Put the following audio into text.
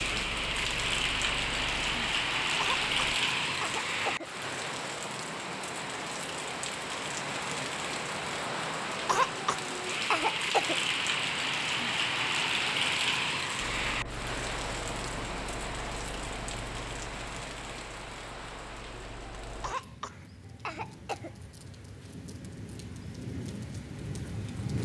(no speech)